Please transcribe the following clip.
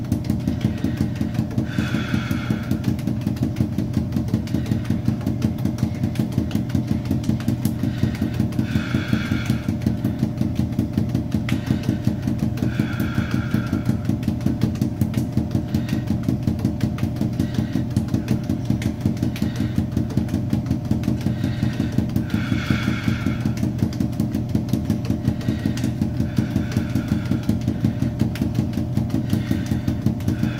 (no speech)